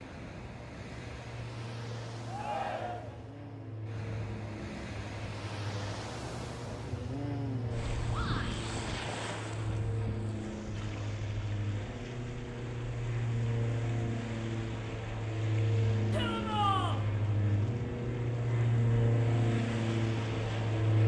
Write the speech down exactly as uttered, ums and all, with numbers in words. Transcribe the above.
(no speech)